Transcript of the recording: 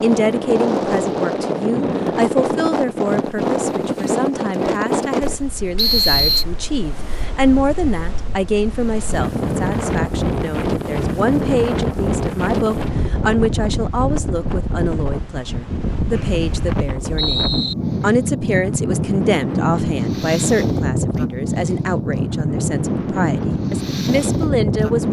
In dedicating the present work to you, I fulfill therefore a purpose which for some time past I have sincerely desired to achieve, and more than that, I gain for myself the satisfaction of knowing that there is one page at least of my book on which I shall always look with unalloyed pleasure, the page that bears your name. On its appearance, it was condemned offhand by a certain class of readers as an outrage on their sense of propriety. Miss Belinda was